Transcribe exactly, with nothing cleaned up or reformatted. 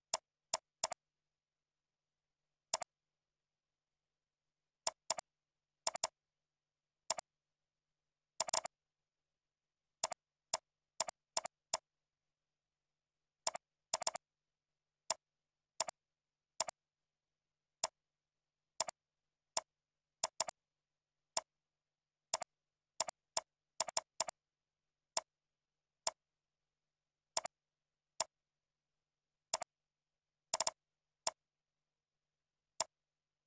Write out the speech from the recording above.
(no speech)